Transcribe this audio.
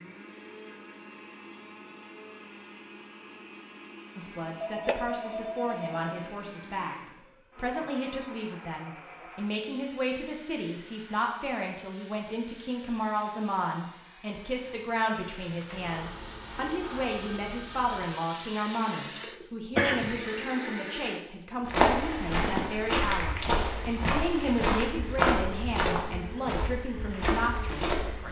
Blood set the parcels before him on his horse's back. Presently he took leave of them, and making his way to the city, ceased not faring till he went into King Kamar al-Zaman, and kissed the ground between his hands. On his way he met his father-in-law, King Armanus, who, hearing of his return from the chase, had come to salute him at that very hour, and seeing him with naked brand in hand, and blood dripping from his nostrils, for